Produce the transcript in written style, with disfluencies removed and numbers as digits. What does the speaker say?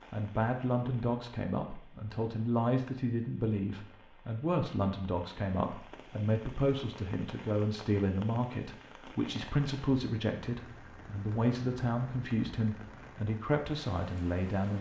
and bad London dogs came up and told him lies that he didn't believe, and worse London dogs came up and made proposals to him to go and steal in the market, which his principles rejected, and the ways of the town confused him, and he crept aside and lay down and